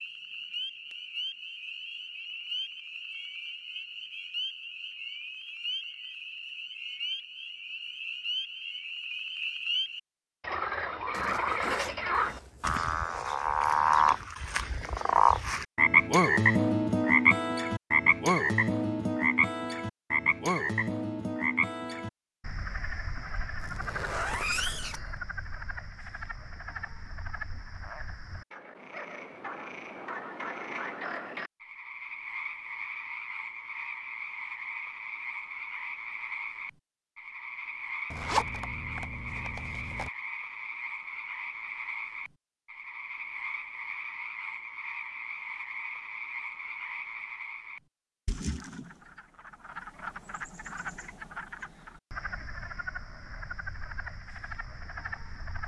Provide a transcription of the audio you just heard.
(no speech)